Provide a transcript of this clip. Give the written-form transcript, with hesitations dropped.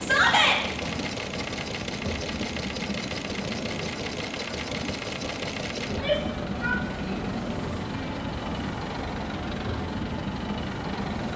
Stop it!